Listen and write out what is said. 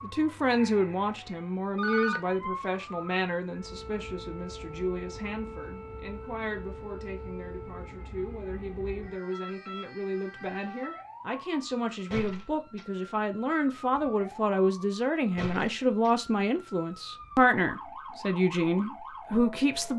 The two friends who had watched him, more amused by the professional manner than suspicious of Mr. Julius Handford, inquired before taking their departure too whether he believed there was anything that really looked bad here. I can't so much as read a book, because if I had learned, Father would have thought I was deserting him, and I should have lost my influence. Partner, said Eugene, who keeps the